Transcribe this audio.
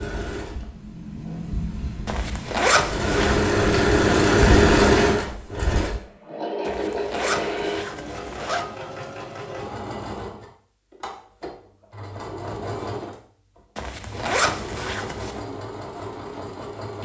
(no speech)